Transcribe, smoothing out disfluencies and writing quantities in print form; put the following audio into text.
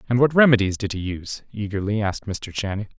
"And what remedies did he use?" eagerly asked Mr. Channing.